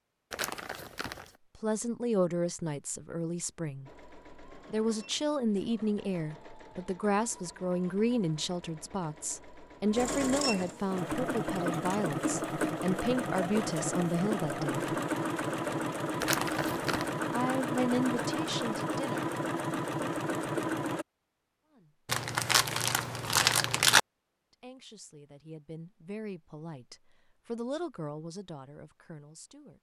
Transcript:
Pleasantly odorous nights of early spring. There was a chill in the evening air, but the grass was growing green in sheltered spots, and Geoffrey Miller had found purple-petaled violets and pink arbutus on the hill that day. "I've an invitation to dinner." Anxiously that he had been very polite, for the little girl was a daughter of Colonel Stewart.